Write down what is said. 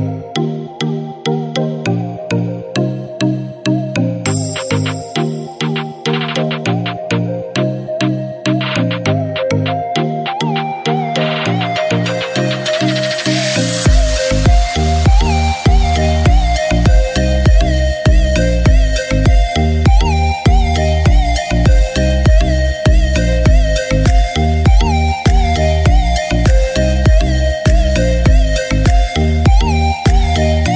(no speech)